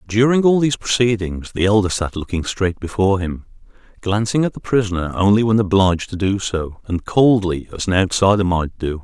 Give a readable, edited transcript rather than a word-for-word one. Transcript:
During all these proceedings, the elder sat looking straight before him, glancing at the prisoner only when obliged to do so, and coldly as an outsider might do.